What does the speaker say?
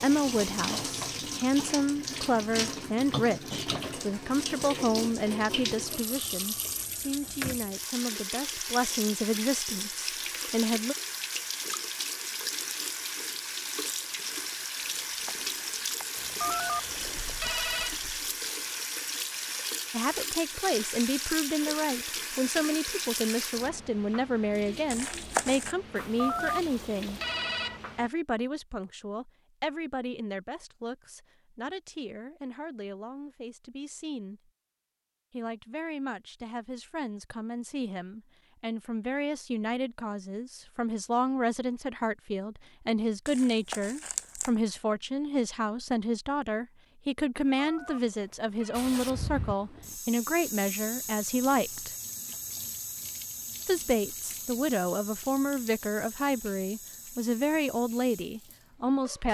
Emma Woodhouse, handsome, clever, and rich, with a comfortable home and happy disposition, seemed to unite some of the best blessings of existence, and had to have it take place and be proved in the right, when so many people said Mr. Weston would never marry again, may comfort me for anything. Everybody was punctual, everybody in their best looks, not a tear, and hardly a long face to be seen. He liked very much to have his friends come and see him, and from various united causes, from his long residence at Hartfield, and his good nature, from his fortune, his house, and his daughter, he could command the visits of his own little circle, in a great measure, as he liked. Mrs. Bates, the widow of a former vicar of Highbury, was a very old lady, almost past